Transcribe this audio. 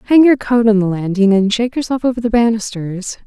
Hang your coat on the landing and shake yourself over the banisters.